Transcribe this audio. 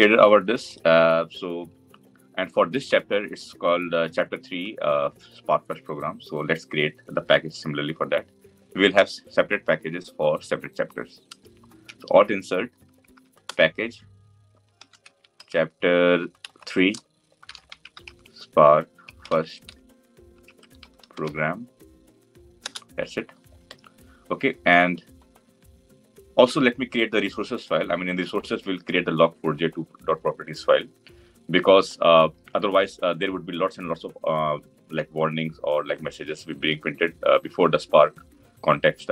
created our this. And for this chapter, it's called Chapter 3 SparkFest program. So let's create the package similarly for that. We will have separate packages for separate chapters. So auth insert package Chapter 3 SparkFest program. That's it. Okay, and also let me create the resources file. I mean, in the resources, we'll create the log4j2.properties file, because otherwise there would be lots and lots of like warnings or like messages being printed before the Spark context